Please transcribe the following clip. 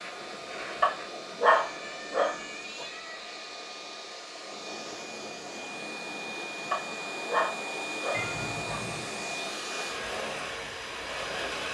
(no speech)